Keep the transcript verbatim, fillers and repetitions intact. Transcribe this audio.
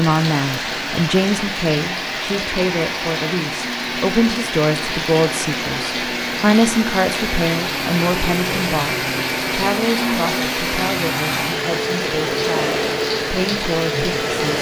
on now, and James McKay, chief trader at Port Elise, opened his doors to the gold seekers. Harness and carts repaired, and more pemmican bought. Travelers crossed the Pictou River and Hudson Bay side, paying for fifty cents